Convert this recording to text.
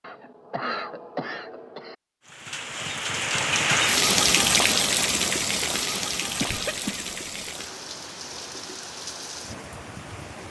(no speech)